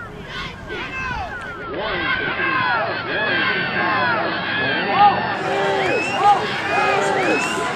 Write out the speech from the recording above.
(no speech)